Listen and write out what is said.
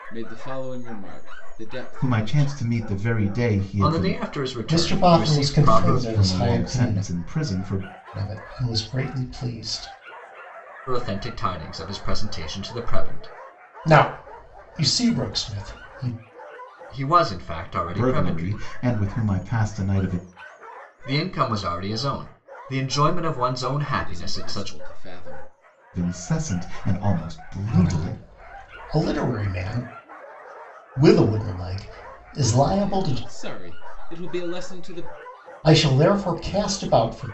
made the following remark. Whom I chanced to meet the very day he had... On the day after his return, Mr. Boffin was confirmed in his high opinion in prison for of it, and was greatly pleased. For authentic tidings of his presentation to the prebend. Now, you see, Rokesmith, he was in fact already prebendary, and with whom I passed a night of it. The income was already his own. The enjoyment of one's own happiness at such incessant and almost brutally. A literary man with a wooden leg is liable to... Sorry, it will be a lesson to the... I shall therefore cast about for